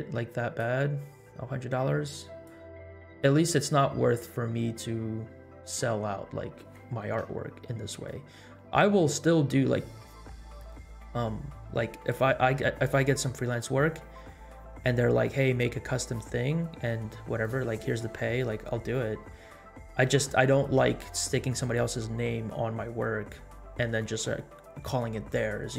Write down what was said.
like that bad. $100. At least it's not worth for me to sell out like my artwork in this way. I will still do like if I get some freelance work and they're like, hey, make a custom thing and whatever, like here's the pay, like I'll do it. I don't like sticking somebody else's name on my work and then just calling it theirs.